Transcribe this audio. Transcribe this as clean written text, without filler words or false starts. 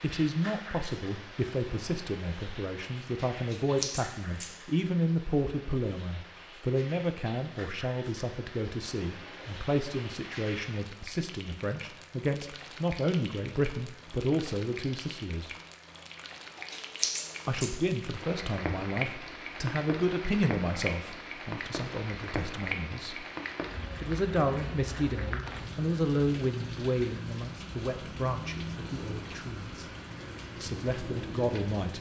It is not possible, if they persist in their preparations, that I can avoid attacking them, even in the port of Palermo, for they never can or shall be suffered to go to sea, and placed in a situation of assisting the French against not only Great Britain, but also the two Sicilies. I shall begin, for the first time in my life, to have a good opinion of myself, after such honourable testimonials. It was a dull, misty day, and there was a low wind wailing amongst the wet branches of the old trees. It has left them to God Almighty